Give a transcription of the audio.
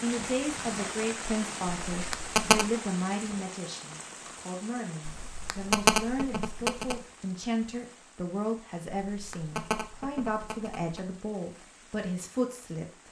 In the days of the great Prince Arthur, there lived a mighty magician called Merlin, the most learned and skillful enchanter the world has ever seen. Climbed up to the edge of the bowl, but his foot slipped,